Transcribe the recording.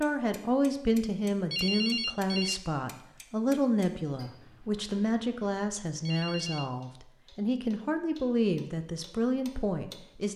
The star had always been to him a dim, cloudy spot, a little nebula, which the magic glass has now resolved, and he can hardly believe that this brilliant point is